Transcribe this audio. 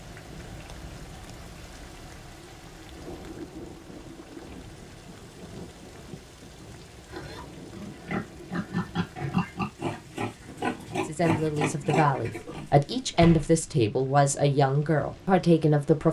And lilies of the valley. At each end of this table was a young girl, partaken of the